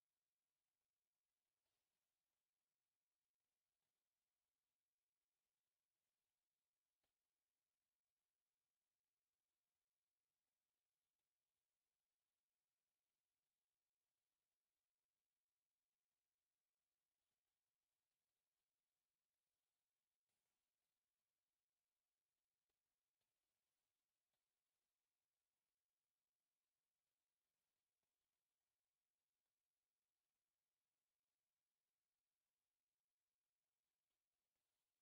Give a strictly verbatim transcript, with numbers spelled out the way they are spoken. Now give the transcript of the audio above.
(no speech)